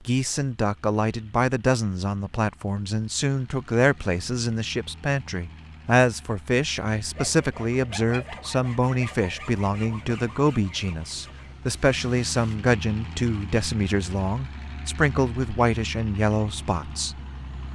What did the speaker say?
Geese and duck alighted by the dozens on the platforms and soon took their places in the ship's pantry. As for fish, I specifically observed some bony fish belonging to the goby genus, especially some gudgeon 2 decimeters long, sprinkled with whitish and yellow spots.